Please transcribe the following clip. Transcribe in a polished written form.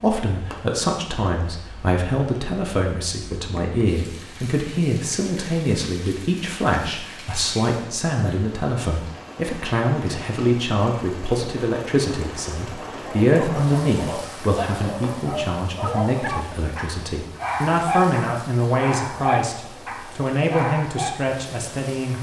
Often, at such times, I have held the telephone receiver to my ear and could hear simultaneously with each flash a slight sound in the telephone. If a cloud is heavily charged with positive electricity, say, the earth underneath will have an equal charge of negative electricity. Not firm enough in the ways of Christ to enable him to stretch a steadying